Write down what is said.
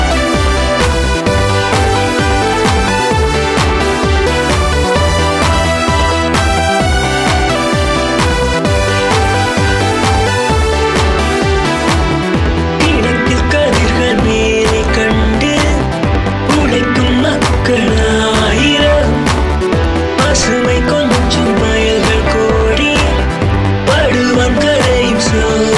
(no speech)